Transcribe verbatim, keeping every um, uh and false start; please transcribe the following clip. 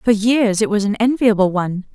For years it was an enviable one,